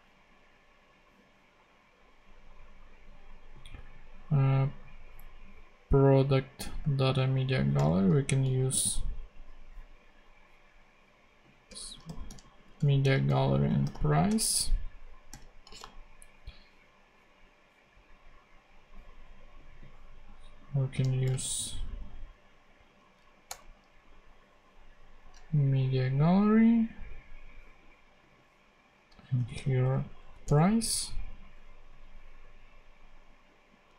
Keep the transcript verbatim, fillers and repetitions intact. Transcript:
uh, product data media gallery. We can use media gallery and price. We can use media gallery and here price.